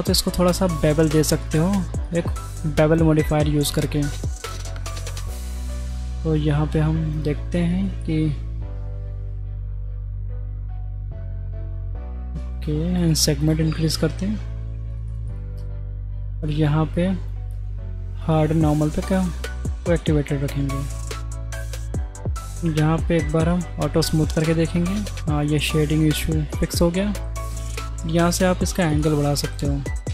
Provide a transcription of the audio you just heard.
तो इसको थोड़ा सा बेवल दे सकते हो एक बेवल मॉडिफायर यूज़ करके। तो यहाँ पे हम देखते हैं कि ओके सेगमेंट इंक्रीज करते हैं और यहाँ पे हार्ड नॉर्मल पे क्या को एक्टिवेटेड रखेंगे। यहाँ पे एक बार हम ऑटो स्मूथ करके देखेंगे। हाँ ये शेडिंग इशू फिक्स हो गया। यहाँ से आप इसका एंगल बढ़ा सकते हो।